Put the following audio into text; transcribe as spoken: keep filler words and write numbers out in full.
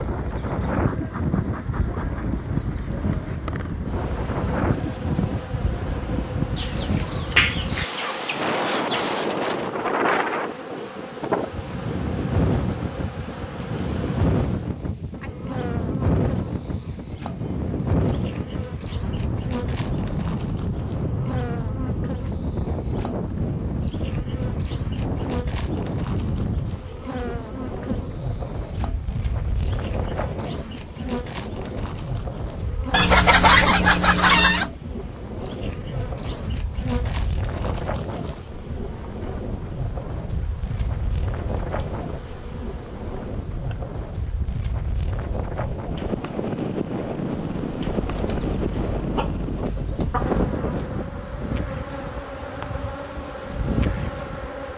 (no speech)